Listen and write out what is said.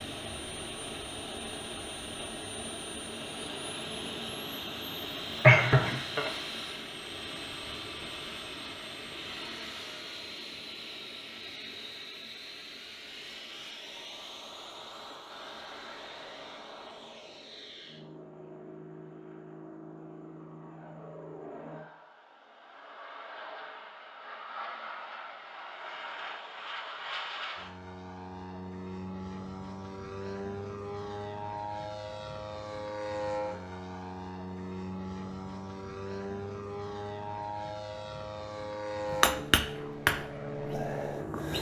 (no speech)